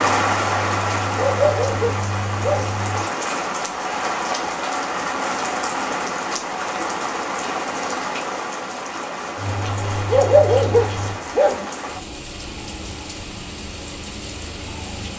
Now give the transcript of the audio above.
(no speech)